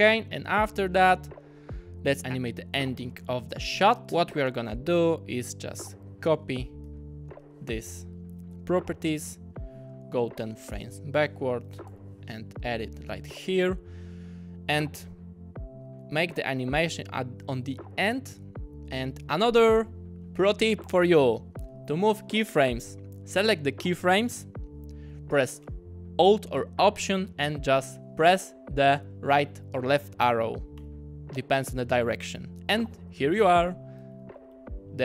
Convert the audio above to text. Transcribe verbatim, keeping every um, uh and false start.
again, and after that, let's animate the ending of the shot. What we are gonna do is just copy these properties, go ten frames backward and add it right here, and make the animation at, on the end. And another pro tip for you, to move keyframes, select the keyframes, press Alt or Option and just press the right or left arrow, depends on the direction. And here you are.